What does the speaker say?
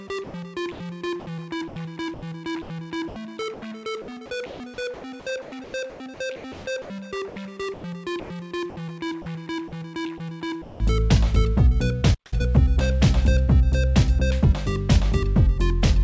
(no speech)